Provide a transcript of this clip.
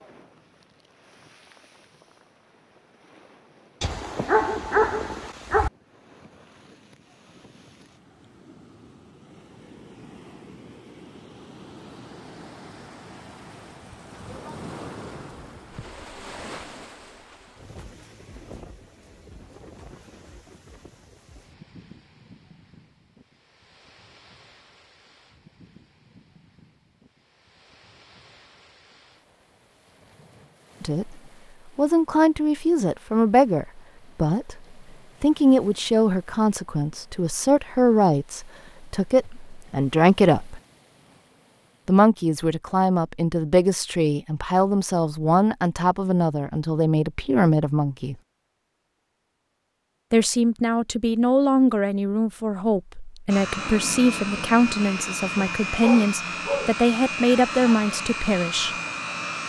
was inclined to refuse it from a beggar, but, thinking it would show her consequence to assert her rights, took it and drank it up. The monkeys were to climb up into the biggest tree and pile themselves one on top of another until they made a pyramid of monkeys. There seemed now to be no longer any room for hope, and I could perceive in the countenances of my companions that they had made up their minds to perish.